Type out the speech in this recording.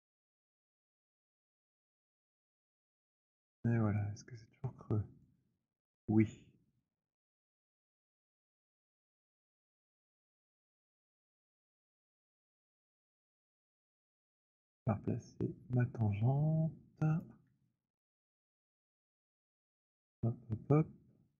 Et voilà, est-ce que c'est toujours creux? Oui. Je vais replacer ma tangente. Hop, hop, hop.